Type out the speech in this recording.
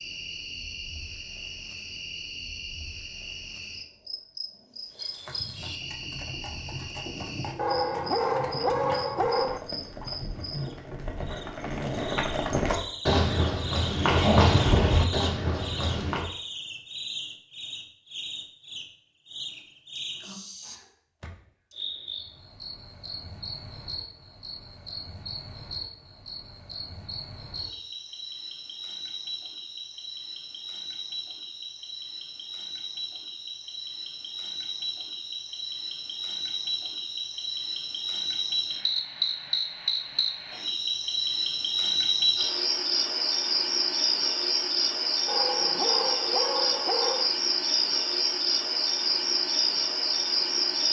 (no speech)